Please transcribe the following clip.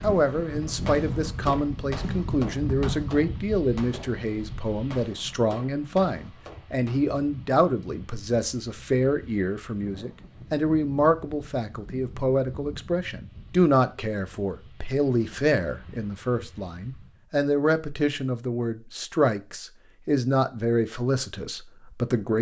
However, in spite of this commonplace conclusion, there is a great deal in Mr. Hay's poem that is strong and fine, and he undoubtedly possesses a fair ear for music and a remarkable faculty of poetical expression. Do not care for "palely fair" in the first line, and the repetition of the word "strikes" is not very felicitous, but the great